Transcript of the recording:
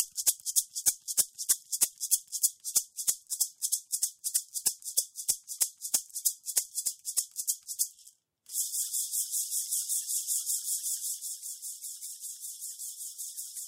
(no speech)